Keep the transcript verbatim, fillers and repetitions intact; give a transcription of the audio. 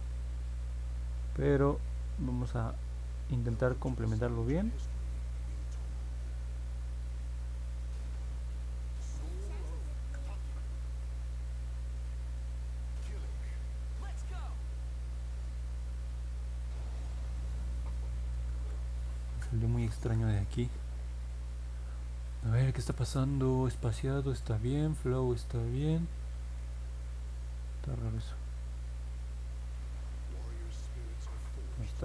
pero vamos a intentar complementarlo bien. Salió muy extraño de aquí. A ver qué está pasando. Espaciado está bien, flow está bien. Está raro eso. Ahí está.